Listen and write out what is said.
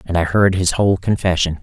and I heard his whole confession.